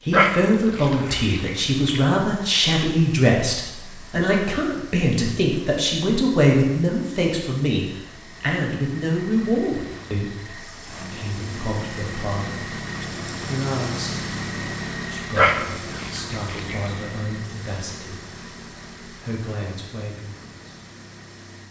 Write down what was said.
He further volunteered that she was rather shabbily dressed, and I can't bear to think that she went away with no thanks from me, and with no reward," came the prompt reply. "Her answer," she broke off, startled by her own audacity, her glance wagging.